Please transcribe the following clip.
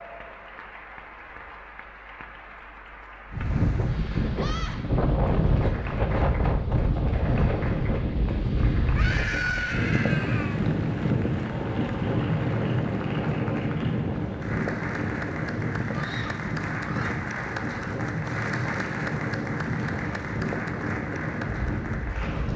(no speech)